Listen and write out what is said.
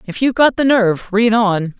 If you've got the nerve, read on.